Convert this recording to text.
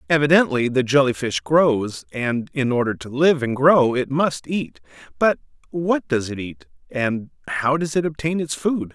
Evidently, the jellyfish grows, and in order to live and grow, it must eat. But what does it eat, and how does it obtain its food?